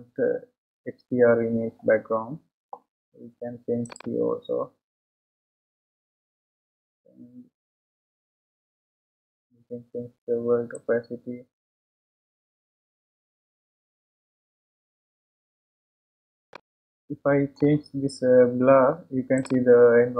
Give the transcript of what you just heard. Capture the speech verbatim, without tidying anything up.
the H D R image background. We can change here also. And we can change the world opacity. If I change this uh, blur, you can see the